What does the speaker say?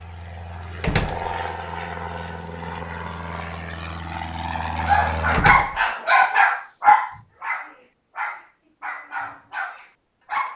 (no speech)